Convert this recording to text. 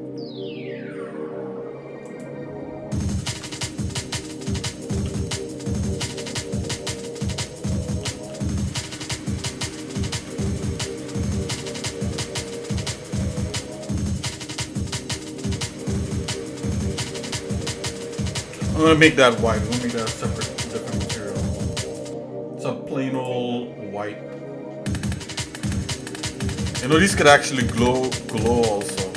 I'm gonna make that white. I'm gonna make that a separate, different material. It's a plain old white. You know, these could actually glow also.